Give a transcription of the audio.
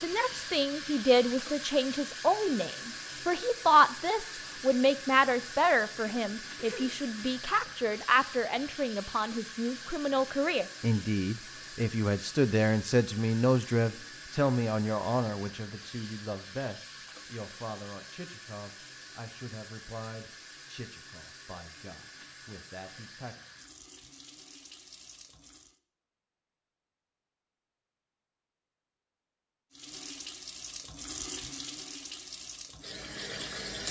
The next thing he did was to change his own name, for he thought this would make matters better for him if he should be captured after entering upon his new criminal career. Indeed, if you had stood there and said to me, Nozdrev, tell me on your honor which of the two you love best, your father or Chichikov, I should have replied, Chichikov, by God. With that he packed.